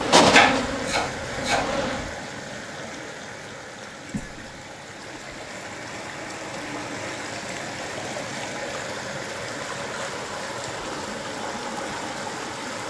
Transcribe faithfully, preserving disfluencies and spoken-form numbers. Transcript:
(no speech)